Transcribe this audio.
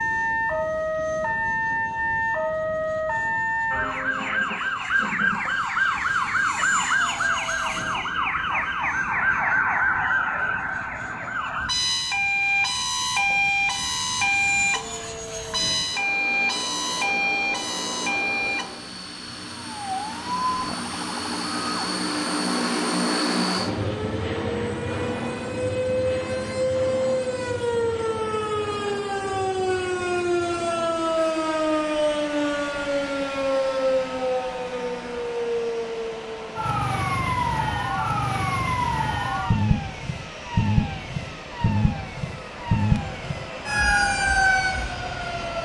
(no speech)